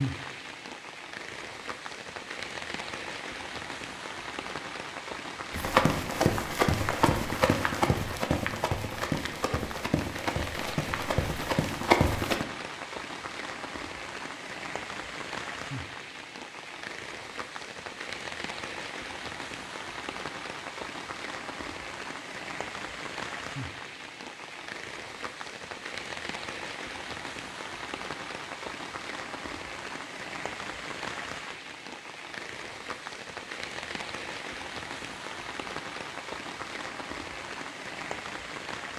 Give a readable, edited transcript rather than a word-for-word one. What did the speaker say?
(no speech)